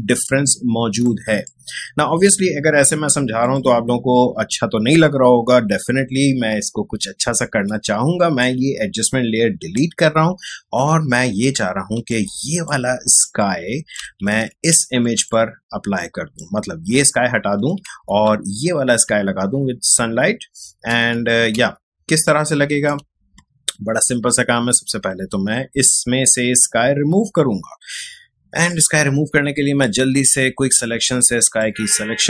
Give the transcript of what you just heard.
Difference मौजूद है ना। ऑब्वियसली अगर ऐसे मैं समझा रहा हूं तो आप लोगों को अच्छा तो नहीं लग रहा होगा। डेफिनेटली मैं इसको कुछ अच्छा सा करना चाहूंगा। मैं ये एडजस्टमेंट लेयर डिलीट कर रहा हूं और मैं ये चाह रहा हूं कि ये वाला स्काई मैं इस इमेज पर अप्लाई कर दूं, मतलब ये स्काई हटा दूं और ये वाला स्काई लगा दूं विद सनलाइट। एंड या किस तरह से लगेगा, बड़ा सिंपल सा काम है। सबसे पहले तो मैं इसमें से स्काई रिमूव करूंगा एंड स्काई रिमूव करने के लिए मैं जल्दी से क्विक सिलेक्शन से स्काई की सिलेक्शन